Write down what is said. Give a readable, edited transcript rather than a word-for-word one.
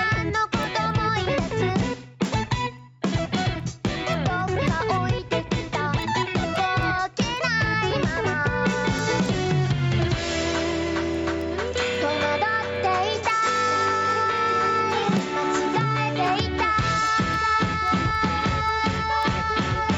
(no speech)